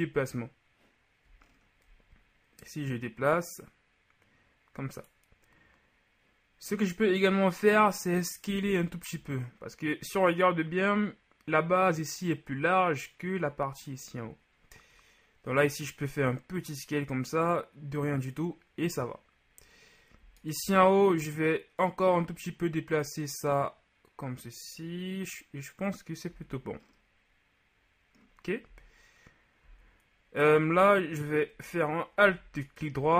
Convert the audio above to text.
déplacement. Ici, je déplace comme ça. Ce que je peux également faire, c'est scaler un tout petit peu. Parce que si on regarde bien, la base ici est plus large que la partie ici en haut. Donc là, ici, je peux faire un petit scale comme ça, de rien du tout, et ça va. Ici en haut, je vais encore un tout petit peu déplacer ça comme ceci. Et je pense que c'est plutôt bon. Ok. Là, je vais faire un Alt-clic droit.